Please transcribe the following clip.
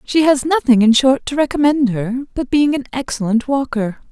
She has nothing in short to recommend her but being an excellent walker.